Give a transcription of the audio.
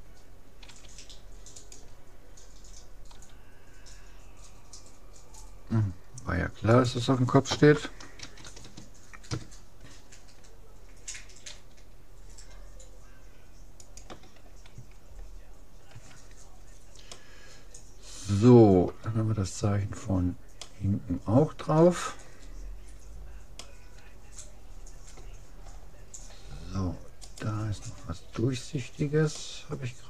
War ja klar, dass das auf dem Kopf steht. So, dann haben wir das Zeichen von hinten auch drauf. So, da ist noch was Durchsichtiges, habe ich